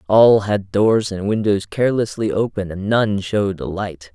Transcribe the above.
All had doors and windows carelessly open and none showed a light.